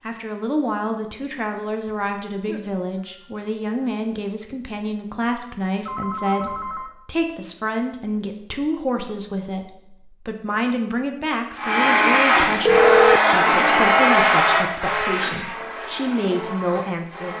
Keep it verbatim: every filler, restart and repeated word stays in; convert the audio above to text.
After a little while the two travellers arrived at a big village, where the young man gave his companion a clasp knife, and said: "Take this, friend, and get two horses with it; but mind and bring it back, for it is very precious." But to Fatima such expectation she made no answer.